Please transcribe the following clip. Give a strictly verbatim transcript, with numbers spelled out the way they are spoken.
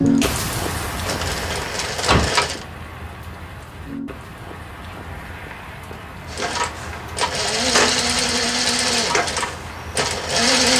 (no speech)